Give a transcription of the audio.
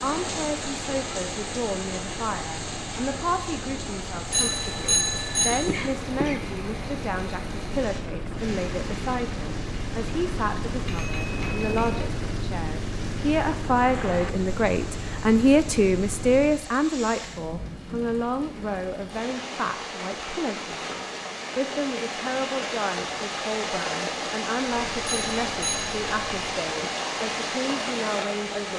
Armchairs and sofas were drawn near the fire, and the party grouped themselves comfortably. Then Mr. Merridew lifted down Jackie's pillowcase and laid it beside him, as he sat with his mother in the largest of the chairs. Here a fire glowed in the grate, and here too, mysterious and delightful, hung a long row of very fat white pillowcases. With them was a terrible giant called Colburn, an unlikely message between atmospheres, as the king who now reigned over